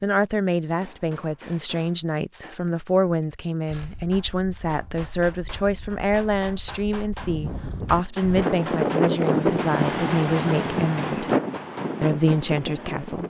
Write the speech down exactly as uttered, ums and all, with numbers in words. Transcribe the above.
Then Arthur made vast banquets, and strange knights from the four winds came in, and each one sat, though served with choice from air, land, stream, and sea, often mid-banquet measuring with his eyes his neighbour's make and might of the enchanter's castle.